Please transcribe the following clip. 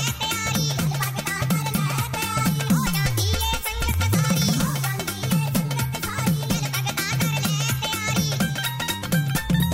(no speech)